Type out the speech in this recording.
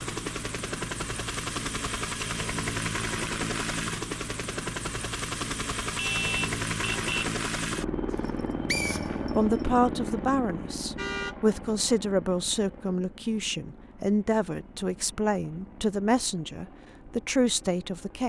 On the part of the Baroness, with considerable circumlocution, endeavoured to explain to the messenger the true state of the case.